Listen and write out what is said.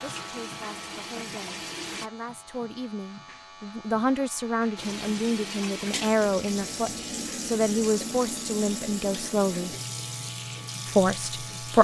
This chase lasted the whole day. At last, toward evening, the hunters surrounded him and wounded him with an arrow in the foot, so that he was forced to limp and go slowly. Forced, for